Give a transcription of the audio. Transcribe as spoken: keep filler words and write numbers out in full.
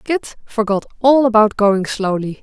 Kit forgot all about going slowly.